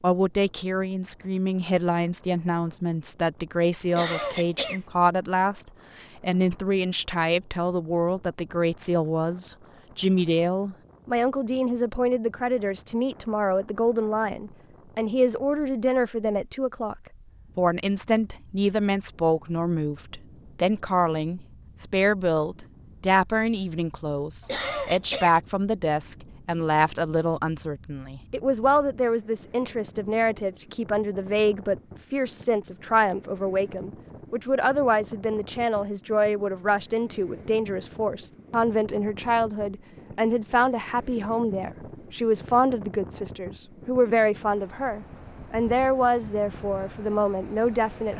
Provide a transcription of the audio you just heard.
Or would they carry in screaming headlines the announcements that the Grey Seal was caged and caught at last, and in 3-inch type tell the world that the Great Seal was Jimmy Dale? My Uncle Dean has appointed the creditors to meet tomorrow at the Golden Lion, and he has ordered a dinner for them at 2 o'clock. For an instant, neither man spoke nor moved. Then Carling, spare-built, dapper in evening clothes, edged back from the desk and laughed a little uncertainly. It was well that there was this interest of narrative to keep under the vague but fierce sense of triumph over Wakeham, which would otherwise have been the channel his joy would have rushed into with dangerous force. Convent in her childhood, and had found a happy home there. She was fond of the good sisters, who were very fond of her, and there was, therefore, for the moment, no definite